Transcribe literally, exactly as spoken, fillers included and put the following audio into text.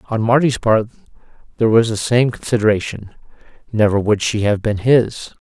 On Marty's part, there was the same consideration. Never would she have been his.